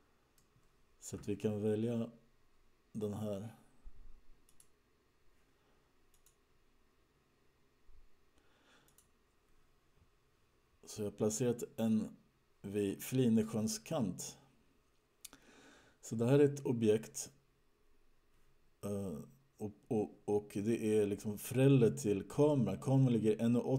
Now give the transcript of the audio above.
Så att vi kan välja den här. Så jag har placerat en vid Flinesjöns kant. Så det här är ett objekt. Och det är liksom förälder till kameran. Kameran ligger 1,80